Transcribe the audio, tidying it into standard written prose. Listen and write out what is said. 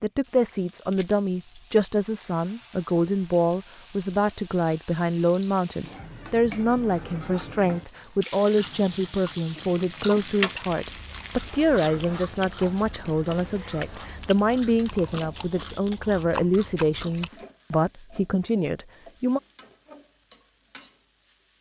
They took their seats on the dummy just as the sun, a golden ball, was about to glide behind Lone Mountain. There is none like him for strength, with all its gentle perfume folded close to his heart. But theorizing does not give much hold on a subject, the mind being taken up with its own clever elucidations. But, he continued, you must